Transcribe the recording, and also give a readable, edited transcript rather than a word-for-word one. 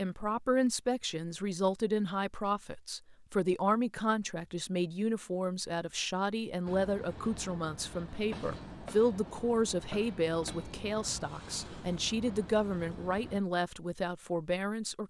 Improper inspections resulted in high profits, for the Army contractors made uniforms out of shoddy and leather accoutrements from paper, filled the cores of hay bales with kale stalks, and cheated the government right and left without forbearance or